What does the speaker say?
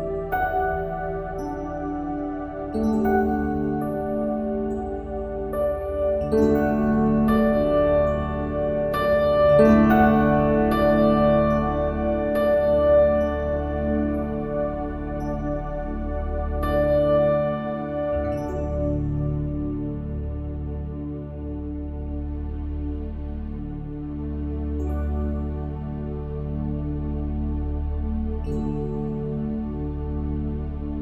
(no speech)